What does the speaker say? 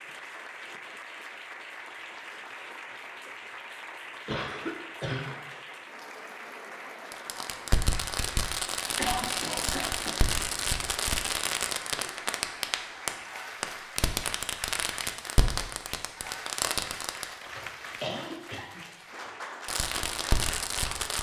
(no speech)